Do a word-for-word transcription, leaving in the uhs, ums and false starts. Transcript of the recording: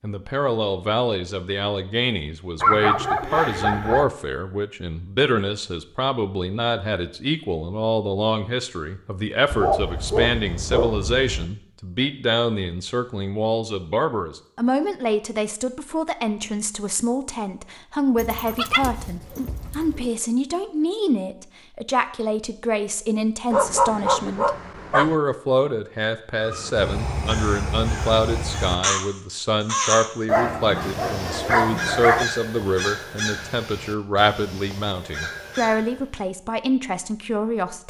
In the parallel valleys of the Alleghenies was waged a partisan warfare which, in bitterness, has probably not had its equal in all the long history of the efforts of expanding civilization to beat down the encircling walls of barbarism. A moment later they stood before the entrance to a small tent hung with a heavy curtain. "Anne Pierson, you don't mean it!" ejaculated Grace in intense astonishment. We were afloat at half past seven, under an unclouded sky, with the sun sharply reflected from the smooth surface of the river and the temperature rapidly mounting. Rarely replaced by interest and curiosity.